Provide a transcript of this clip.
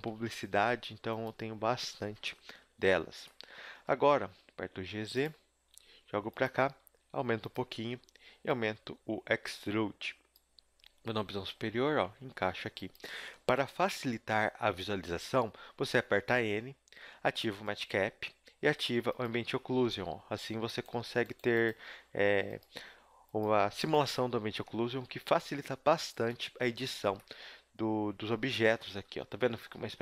publicidade, então eu tenho bastante delas. Agora, aperto o GZ, jogo para cá, aumento um pouquinho e aumento o Extrude. Na opção superior, ó, encaixa aqui. Para facilitar a visualização, você aperta N, ativa o Matchcap e ativa o Ambient Occlusion. Ó. Assim você consegue ter uma simulação do Ambient Occlusion que facilita bastante a edição dos objetos aqui. Ó. Tá vendo? Fica uma espécie